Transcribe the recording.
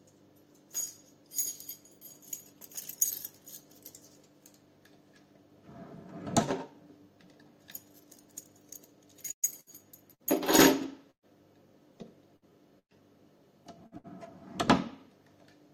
(no speech)